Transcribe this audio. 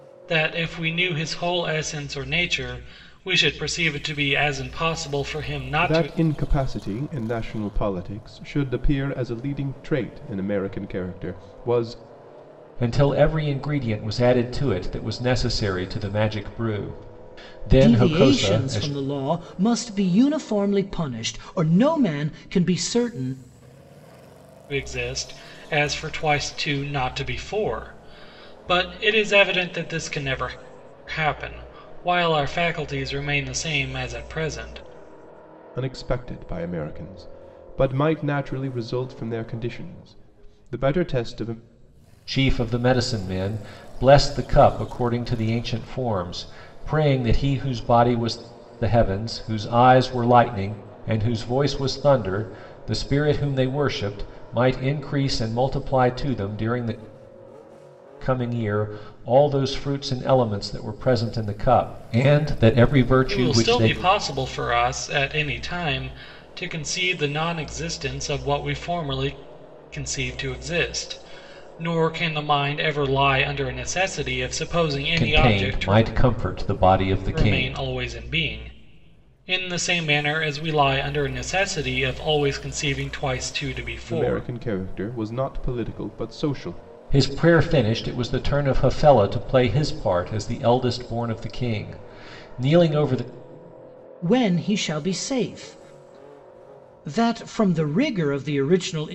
that if we knew his whole essence or nature, we should perceive it to be as impossible for him not to... That incapacity in national politics should appear as a leading trait in American character was... until every ingredient was added to it that was necessary to the magic brew. Then deviations from the law must be uniformly punished, or no man can be certain to exist, as for twice 2 not to be 4. But it is evident that this can never happen, while our faculties remain the same as at present. Unexpected by Americans, but might naturally result from their conditions. The better test of a chief of the medicine men blessed the cup according to the ancient forms, praying that he whose body was the heavens, whose eyes were lightning, and whose voice was thunder, the spirit whom they worshipped, might increase and multiply to them during the coming year all those fruits and elements that were present in the cup, and that every virtue which they... It will still be possible for us, at any time, to conceive the non-existence of what we formerly conceived to exist. Nor can the mind ever lie under a necessity of supposing any object might comfort the body of the king, remain always in being, in the same manner as we lie under a necessity of always conceiving twice 2 to be 4. American character was not political but social. His prayer finished, it was the turn of Hafela to play his part as the eldest born of the king, kneeling over the... when he shall be safe, that from the rigor of the original